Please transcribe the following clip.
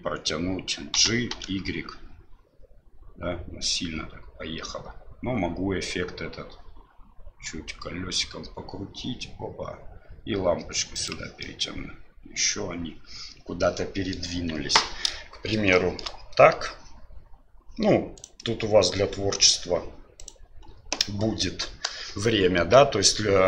протянуть G, Y. Да, сильно так поехало. Но могу эффект этот чуть колесиком покрутить. Опа. И лампочку сюда перетяну. Еще они куда-то передвинулись. К примеру, так. Ну, тут у вас для творчества будет время, да, то есть